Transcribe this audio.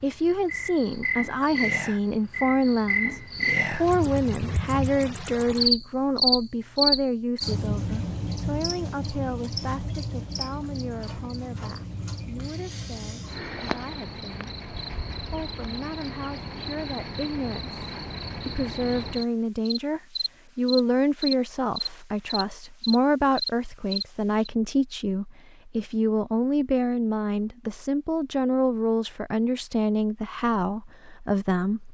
If you had seen, as I had seen in foreign lands, poor women, haggard, dirty, grown old before their youth was over, toiling uphill with baskets of foul manure upon their backs, you would have said, as I had said, "Oh, for Madam How to cure that ignorance, to preserve during the danger!" You will learn for yourself, I trust, more about earthquakes than I can teach you, if you will only bear in mind the simple general rules for understanding the how of them.